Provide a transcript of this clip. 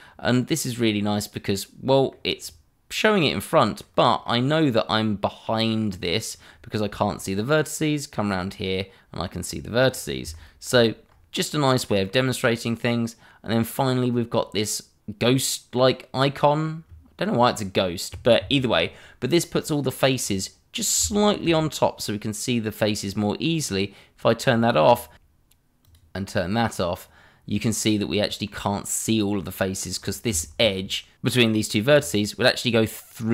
And this is really nice because, well, it's showing it in front, but I know that I'm behind this because I can't see the vertices. Come around here and I can see the vertices. So just a nice way of demonstrating things. And then finally we've got this ghost-like icon. I don't know why it's a ghost, but either way. But this puts all the faces just slightly on top so we can see the faces more easily. If I turn that off and turn that off, you can see that we actually can't see all of the faces because this edge between these two vertices would actually go through